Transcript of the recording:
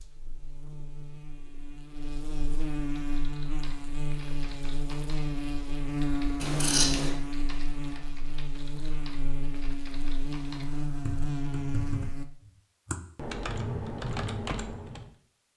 (no speech)